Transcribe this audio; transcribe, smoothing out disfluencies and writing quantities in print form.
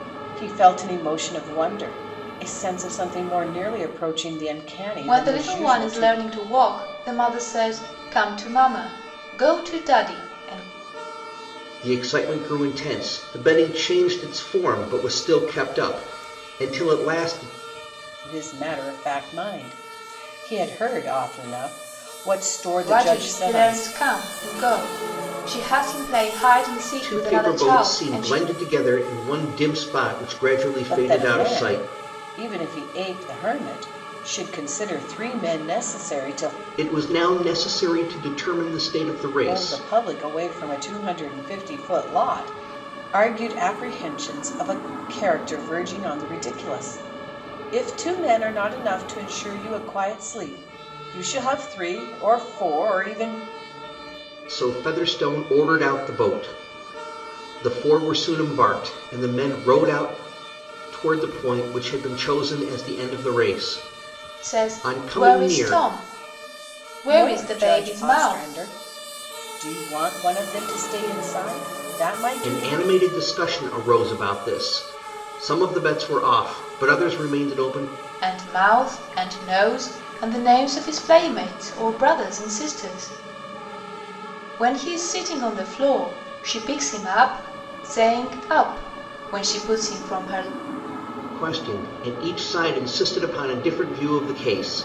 He felt an emotion of wonder, a sense of something more nearly approaching the uncanny. When the little one is learning to walk, the mother says, "Come to Mama, go to Daddy." The excitement grew intense. The betting changed its form, but was still kept up, until at last his matter-of-fact mind. He had heard often enough what store the judge said. Parents come and go. She has him play hide and seek with another child. Two paper boats seemed blended together in one dim spot, which gradually faded out of sight. Even if he aped the hermit, should consider 3 men necessary to... It was now necessary to determine the state of the race. Hold the public away from a 250-foot lot argued apprehensions of a character verging on the ridiculous. If 2 men are not enough to ensure you a quiet sleep, you shall have 3 or 4 or even... So Featherstone ordered out the boat. The 4 were soon embarked, and the men rowed out toward the point which had been chosen as the end of the race. Says, on coming near, Tom? Where is the baby's mouth? Do you want one of them to stay inside? That might do. An animated discussion arose about this. Some of the bets were off, but others remained open. And mouth and nose and the names of his playmates or brothers and sisters. When he is sitting on the floor, she picks him up, saying up, when she puts him from her... Questioned, and each side insisted upon a different view of the case.